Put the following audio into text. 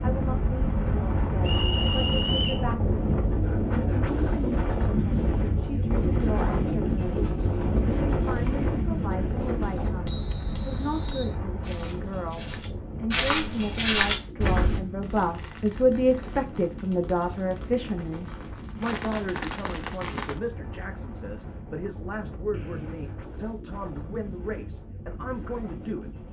I will not leave you all today, but will take you back with me. She drew the door and turned away. The refinement of the life of a viscount was not good for the growing girl, and Grace never like strong and robust as would be expected from the daughter of fishermen. My father is becoming cautious, so Mr. Jackson says, but his last words were to me, tell Tom to win the race, and I'm going to do it.